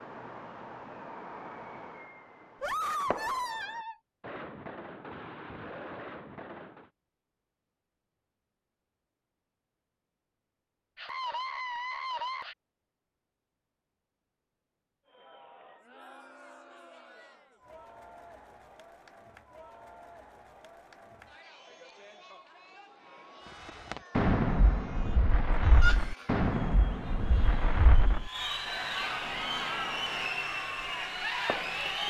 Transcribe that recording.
(no speech)